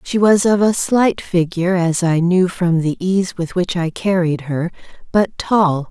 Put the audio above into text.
She was of a slight figure, as I knew from the ease with which I carried her, but tall,